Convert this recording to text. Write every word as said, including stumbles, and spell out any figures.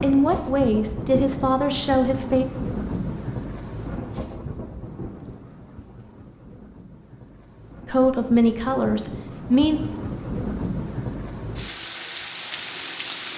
In what ways did his father show his faith? Coat of many colors means